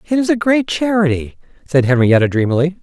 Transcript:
It is a great charity, said Henrietta dreamily.